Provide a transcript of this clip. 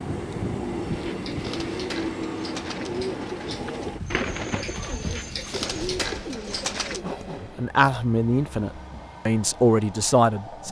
An atom in the infinite means already decided.